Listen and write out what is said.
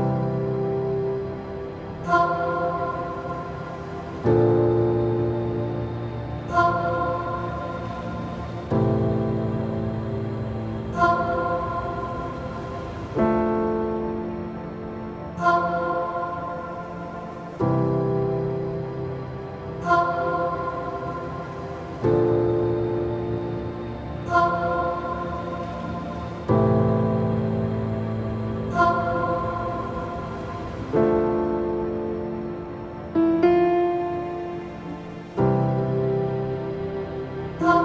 (no speech)